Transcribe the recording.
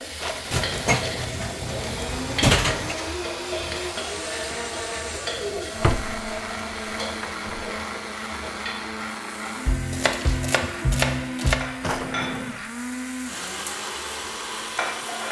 (no speech)